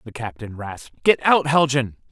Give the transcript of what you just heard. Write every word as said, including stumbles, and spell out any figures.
the captain rasped. "Get out, Helgen!"